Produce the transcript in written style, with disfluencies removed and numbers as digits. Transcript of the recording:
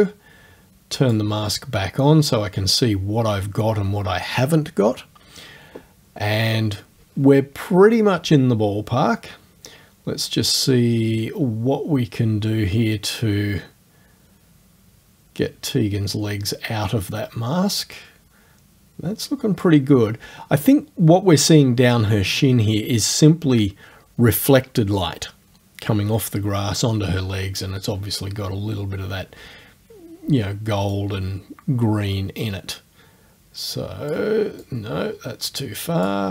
turn the mask back on so I can see what I've got and what I haven't got. And we're pretty much in the ballpark. Let's just see what we can do here to get Tegan's legs out of that mask. That's looking pretty good. I think what we're seeing down her shin here is simply reflected light coming off the grass onto her legs, and it's obviously got a little bit of that, you know, gold and green in it. So no, that's too far.